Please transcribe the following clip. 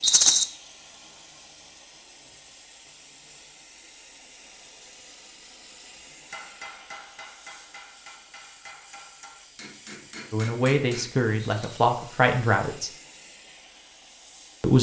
And away they scurried like a flock of frightened rabbits.